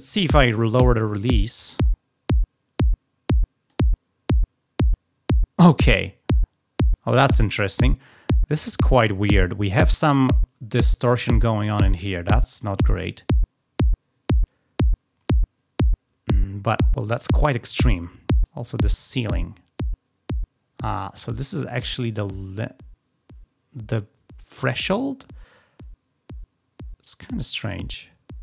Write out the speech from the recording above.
Let's see if I lower the release. Okay. Oh, that's interesting. This is quite weird. We have some distortion going on in here. That's not great. But, well, that's quite extreme. Also the ceiling. So this is actually the threshold. It's kind of strange.